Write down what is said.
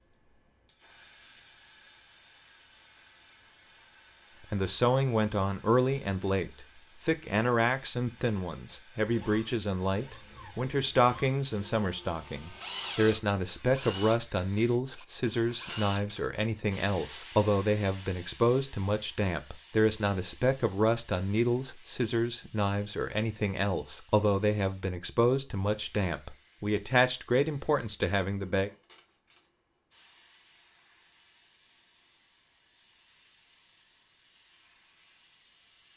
And the sewing went on early and late. Thick anoraks and thin ones, heavy breeches and light, winter stockings and summer stocking. There is not a speck of rust on needles, scissors, knives, or anything else, although they have been exposed to much damp. There is not a speck of rust on needles, scissors, knives, or anything else, although they have been exposed to much damp. We attached great importance to having the bag